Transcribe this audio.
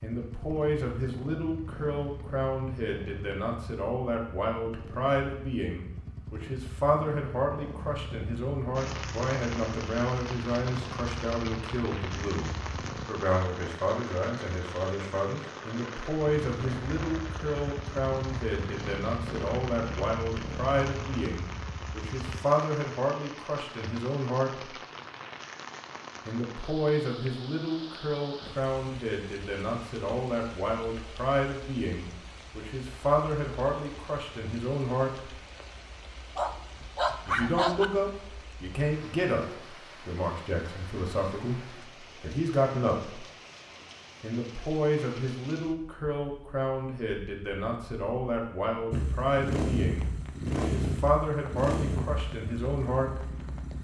In the poise of his little curl-crowned head did there not sit all that wild pride of being, which his father had hardly crushed in his own heart? Why had not the brown of his eyes crushed out and killed the blue? The brown of his father's eyes and his father's father's. In the poise of his little curl-crowned head did there not sit all that wild pride of being, which his father had hardly crushed in his own heart? In the poise of his little curl-crowned head did there not sit all that wild pride of being, which his father had hardly crushed in his own heart? If you don't look up, you can't get up, remarks Jackson philosophically. But he's gotten up. In the poise of his little curl-crowned head did there not sit all that wild pride of being, which his father had hardly crushed in his own heart?